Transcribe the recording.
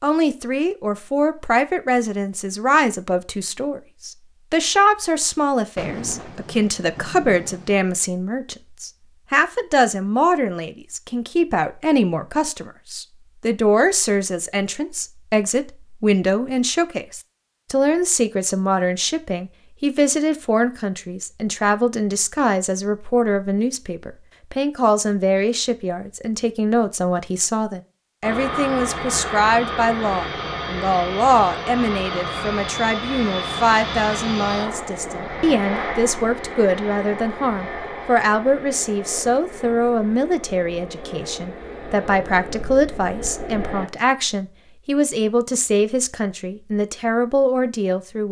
Only 3 or 4 private residences rise above 2 stories. The shops are small affairs, akin to the cupboards of Damascene merchants. Half a dozen modern ladies can keep out any more customers. The door serves as entrance, exit, window, and showcase. To learn the secrets of modern shipping, he visited foreign countries and traveled in disguise as a reporter of a newspaper, paying calls on various shipyards and taking notes on what he saw there. Everything was prescribed by law, and the law emanated from a tribunal 5,000 miles distant. In the end, this worked good rather than harm, for Albert received so thorough a military education that by practical advice and prompt action, he was able to save his country in the terrible ordeal through